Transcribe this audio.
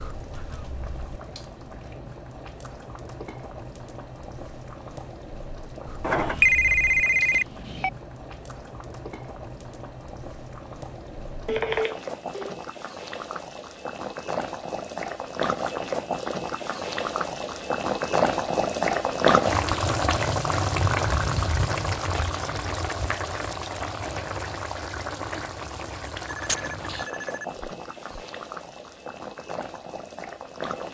(no speech)